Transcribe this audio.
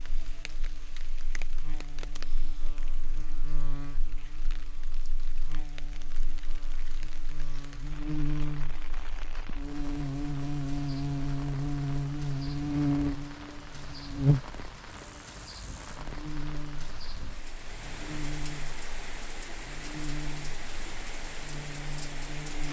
(no speech)